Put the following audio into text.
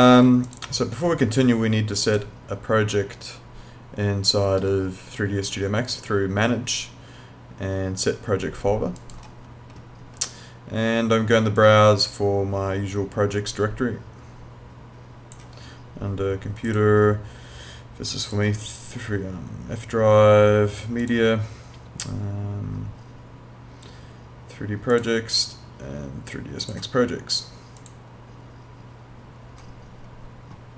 So before we continue, we need to set a project inside of 3ds Studio Max through Manage and Set Project Folder. And I'm going to browse for my usual projects directory. Under Computer, this is for me, F drive, Media, 3D Projects, and 3ds Max Projects.